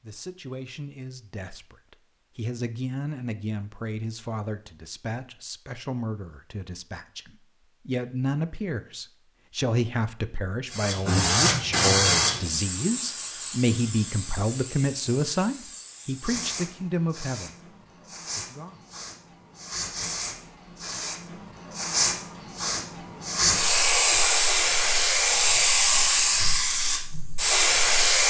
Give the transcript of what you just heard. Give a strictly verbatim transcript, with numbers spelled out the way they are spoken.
The situation is desperate. He has again and again prayed his father to dispatch a special murderer to dispatch him. Yet none appears. Shall he have to perish by old age or disease? May he be compelled to commit suicide? He preached the kingdom of heaven with God.